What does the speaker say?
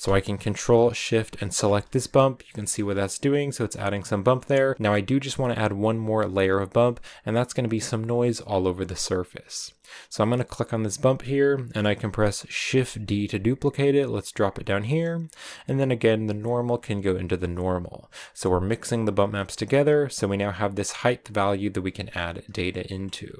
So I can Control, Shift, and select this bump. You can see what that's doing, so it's adding some bump there. Now I do just want to add one more layer of bump, and that's going to be some noise all over the surface. So I'm going to click on this bump here, and I can press Shift D to duplicate it. Let's drop it down here, and then again the normal can go into the normal. So we're mixing the bump maps together, so we now have this height value that we can add data into.